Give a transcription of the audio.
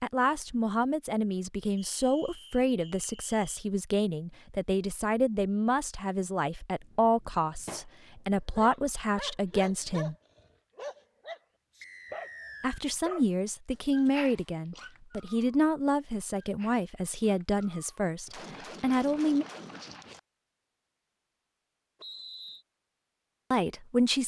At last, Muhammad's enemies became so afraid of the success he was gaining that they decided they must have his life at all costs, and a plot was hatched against him. After some years, the king married again, but he did not love his second wife as he had done his first, and had only light when she